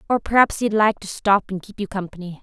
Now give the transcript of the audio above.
Or perhaps you'd like to stop and keep you company.